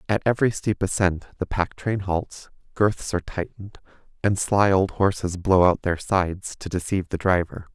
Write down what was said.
At every steep ascent, the pack train halts, girths are tightened, and sly old horses blow out their sides to deceive the driver.